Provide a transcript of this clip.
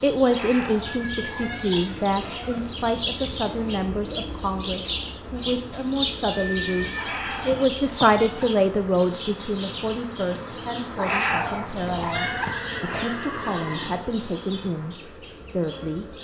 It was in 1862 that, in spite of the Southern members of Congress who wished a more southerly route, it was decided to lay the road between the 41st and 42nd parallels, which Mr. Collins had been taken in. Thirdly,